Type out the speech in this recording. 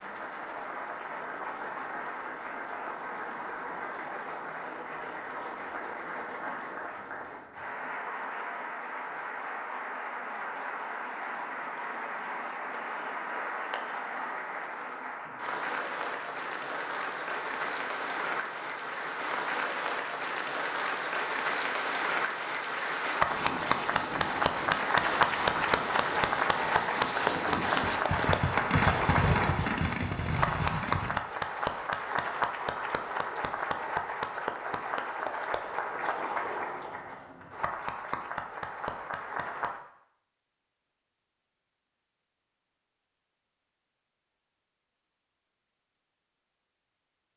(no speech)